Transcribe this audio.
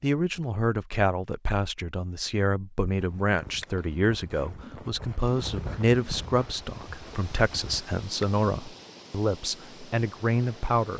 The original herd of cattle that pastured on the Sierra Bonita ranch 30 years ago was composed of native scrub stock from Texas and Sonora, lips, and a grain of powder